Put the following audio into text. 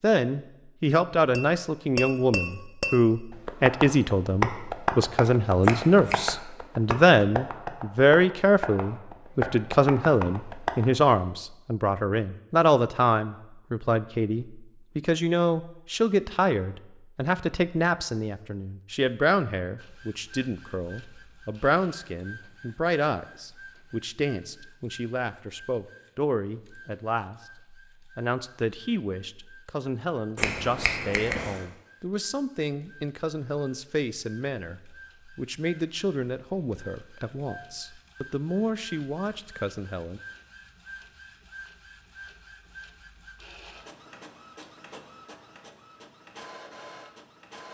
Then, he helped out a nice-looking young woman who, Aunt Izzie told them, was Cousin Helen's nurse, and then, very carefully, lifted Cousin Helen in his arms and brought her in. "Not all the time," replied Katy, "because, you know, she'll get tired and have to take naps in the afternoon." She had brown hair, which didn't curl, a brown skin, and bright eyes, which danced when she laughed or spoke. Dorry, at last, announced that he wished Cousin Helen would just stay at home. There was something in Cousin Helen's face and manner which made the children at home with her at once. But the more she watched Cousin Helen,